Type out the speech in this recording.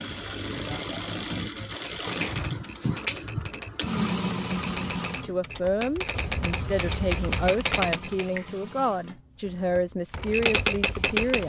To affirm, instead of taking oath by appealing to a god, judged her as mysteriously superior.